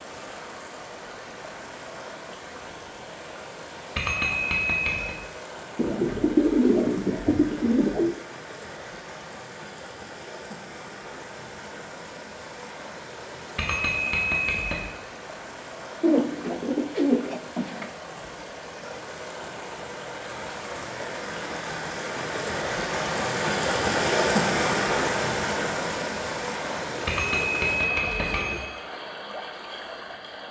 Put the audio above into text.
(no speech)